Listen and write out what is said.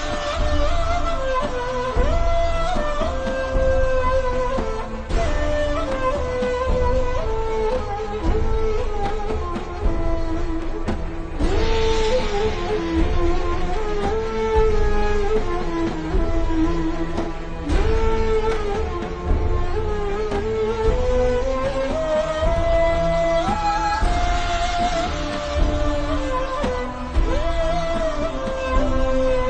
(no speech)